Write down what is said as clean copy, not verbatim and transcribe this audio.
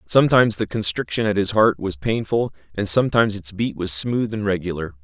Sometimes the constriction at his heart was painful, and sometimes its beat was smooth and regular.